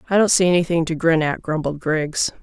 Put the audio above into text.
I don't see anything to grin at, grumbled Griggs.